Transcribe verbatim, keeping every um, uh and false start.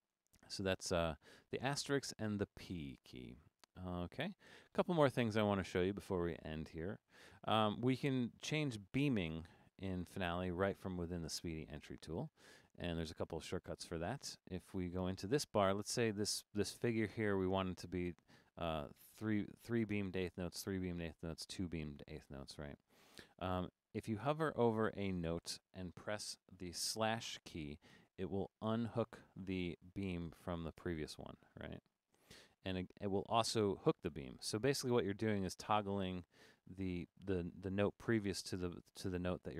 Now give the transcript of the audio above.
So that's uh, the asterisk and the P key. Okay, a couple more things I want to show you before we end here. Um, we can change beaming in Finale right from within the Speedy Entry tool, and there's a couple of shortcuts for that. If we go into this bar, let's say this this figure here, we want it to be uh, three three beamed eighth notes, three beamed eighth notes, two beamed eighth notes, right? Um, if you hover over a note and press the slash key, it will unhook the beam from the previous one, right? And it, it will also hook the beam. So basically what you're doing is toggling the the the note previous to the to the note that you're